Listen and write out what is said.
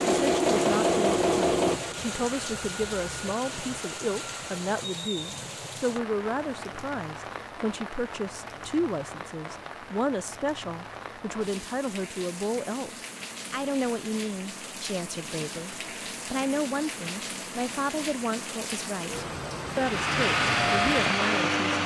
said she was not going to touch. She told us we could give her a small piece of ilk, and that would do. So we were rather surprised when she purchased 2 licenses, one a special, which would entitle her to a bull elk. I don't know what you mean, she answered bravely. But I know one thing. My father would want what was right. That is taste, for he admires his